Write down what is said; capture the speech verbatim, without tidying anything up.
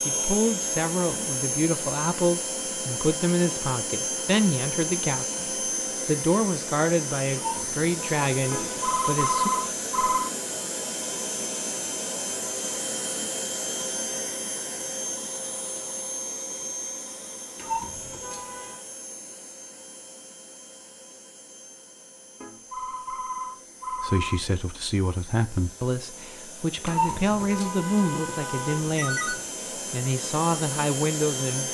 He pulled several of the beautiful apples and put them in his pocket. Then he entered the castle. The door was guarded by a great dragon, but as soon So she set off to see what had happened, which by the pale rays of the moon looked like a dim lamp, and he saw the high windows and